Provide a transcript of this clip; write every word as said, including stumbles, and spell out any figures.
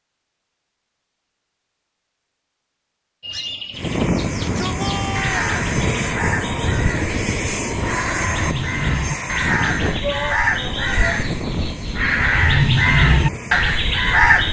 (no speech)